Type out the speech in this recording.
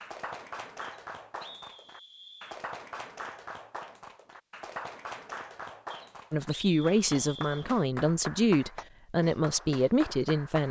One of the few races of mankind unsubdued, and it must be admitted, in fairness